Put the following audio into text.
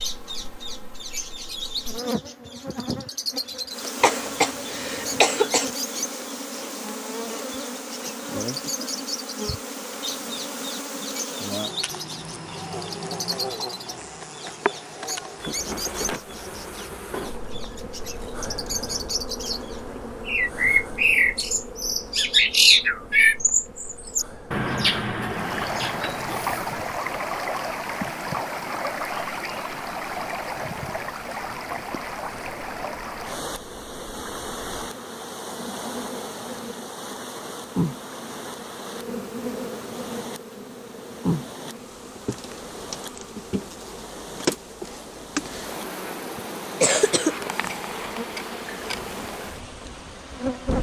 (no speech)